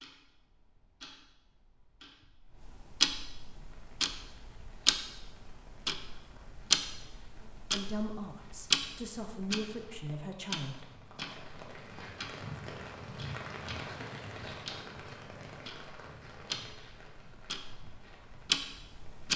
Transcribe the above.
and dumb arts to soften the affliction of her child.